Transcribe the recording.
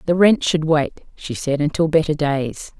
"The rent should wait," she said, "until better days."